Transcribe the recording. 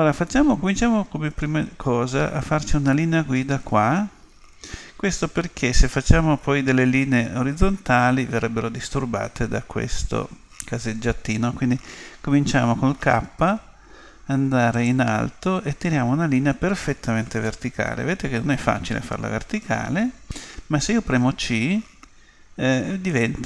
Allora cominciamo come prima cosa a farci una linea guida qua. Questo perché se facciamo poi delle linee orizzontali verrebbero disturbate da questo caseggiatino, quindi cominciamo col K, andare in alto e tiriamo una linea perfettamente verticale. Vedete che non è facile farla verticale, ma se io premo C diventa